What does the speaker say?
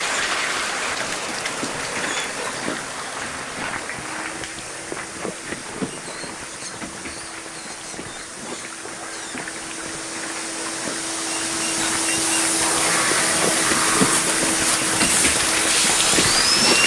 (no speech)